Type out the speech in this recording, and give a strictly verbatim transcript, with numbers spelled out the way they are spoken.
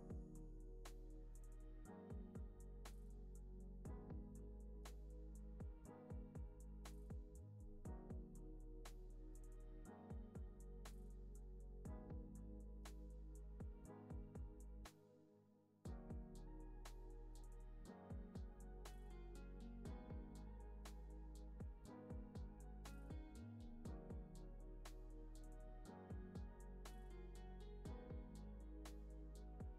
(no speech)